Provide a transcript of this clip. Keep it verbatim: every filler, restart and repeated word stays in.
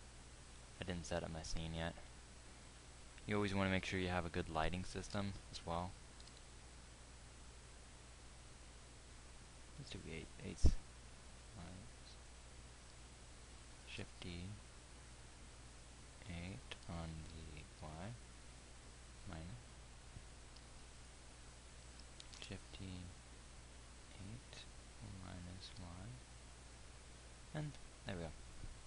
I didn't set up my scene yet. You always want to make sure you have a good lighting system as well. Let's do eight, eights, nines, shift D, eight on the Y, minus, shift D, eight, minus Y, and there we go.